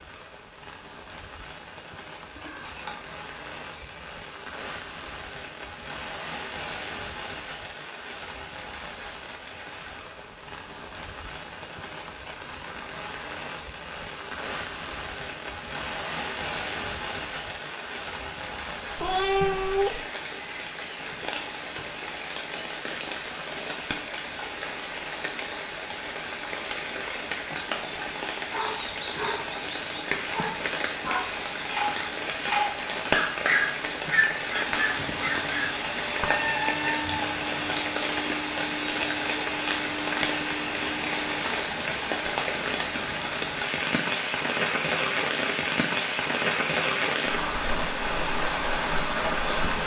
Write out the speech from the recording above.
(no speech)